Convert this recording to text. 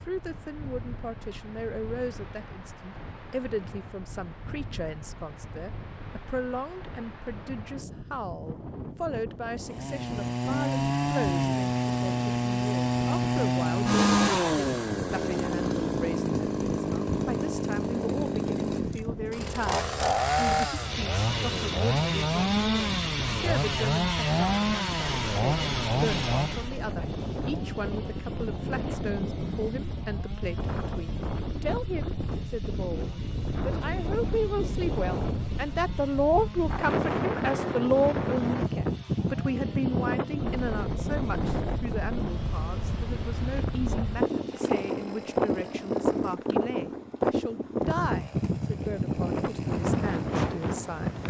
Through the thin wooden partition there arose at that instant, evidently from some creature ensconced there, a prolonged and prodigious howl, followed by a succession of violent blows against the partition walls. After a while David went stuffing a handful of raisins into his mouth. By this time we were all beginning to feel very tired, and the Mrs. Dr. Walker was not stirring. Here the German sat down on one side of the table, Bonaparte on the other, each one with a couple of flat stones before him and the plate between. "Tell him," said the baldwoman, "that I hope he will sleep well, and that the Lord will comfort him as the Lord only can." But we had been winding in and out so much through the animal paths that it was no easy matter to say in which direction the Sepahku lay. "I shall die," said Bonaparte, putting his hands to his side.